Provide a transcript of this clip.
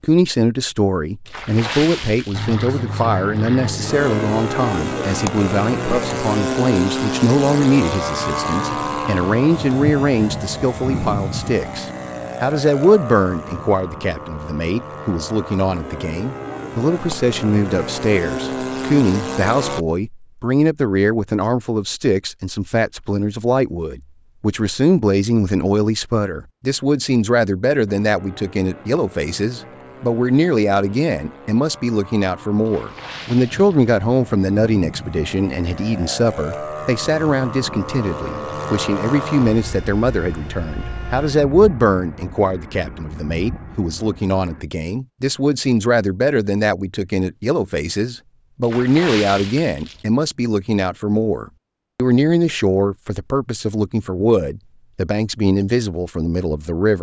Cooney centered his story, and his bullet pate was bent over the fire an unnecessarily long time, as he blew valiant puffs upon the flames which no longer needed his assistance, and arranged and rearranged the skillfully piled sticks. "How does that wood burn?" inquired the captain of the mate, who was looking on at the game. The little procession moved upstairs, Cooney, the houseboy, bringing up the rear with an armful of sticks and some fat splinters of lightwood, which were soon blazing with an oily sputter. "This wood seems rather better than that we took in at Yellowface's, but we're nearly out again, and must be looking out for more." When the children got home from the nutting expedition and had eaten supper, they sat around discontentedly, wishing every few minutes that their mother had returned. "How does that wood burn?" inquired the captain of the mate, who was looking on at the game. "This wood seems rather better than that we took in at Yellowface's, but we're nearly out again, and must be looking out for more." They were nearing the shore for the purpose of looking for wood, the banks being invisible from the middle of the river.